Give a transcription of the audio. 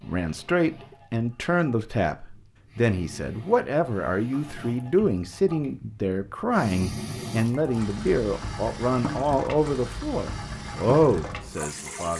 ran straight, and turned the tap. Then he said, "Whatever are you three doing, sitting there crying and letting the beer run all over the floor?" "Oh," says the father.